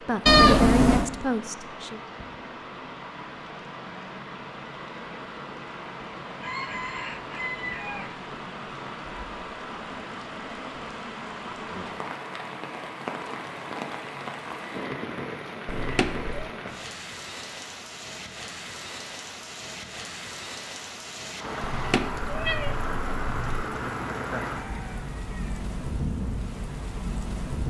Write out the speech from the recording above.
But for the very next post, she...